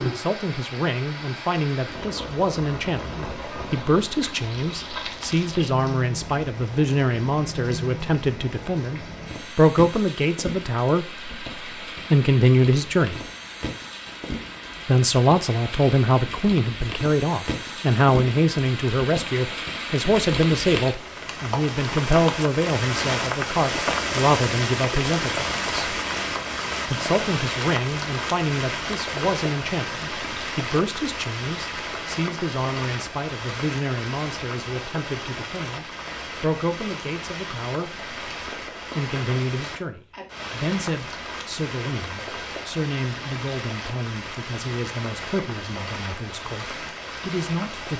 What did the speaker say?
Consulting his ring and finding that this was an enchantment, he burst his chains, seized his armor in spite of the visionary monsters who attempted to defend him, broke open the gates of the tower, and continued his journey. Then Sir Launcelot told him how the queen had been carried off, and how, in hastening to her rescue, his horse had been disabled, and he had been compelled to avail himself of the cart rather than give up his enterprise. Consulting his ring and finding that this was an enchantment, he burst his chains, seized his armor in spite of the visionary monsters who attempted to defend him, broke open the gates of the tower, and continued his journey. Then said Sir Gawain, surnamed the Golden Tongued because he was the most courteous knight in Arthur's court, "It is not the